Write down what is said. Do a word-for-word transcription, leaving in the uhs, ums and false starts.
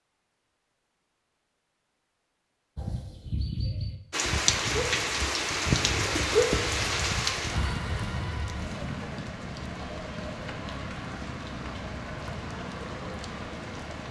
(no speech)